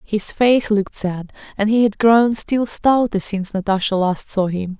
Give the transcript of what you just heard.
His face looked sad, and he had grown still stouter since Natasha last saw him.